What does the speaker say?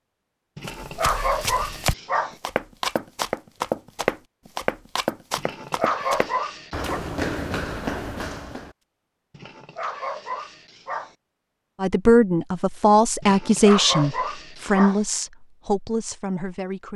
By the burden of a false accusation, friendless, hopeless from her very creation.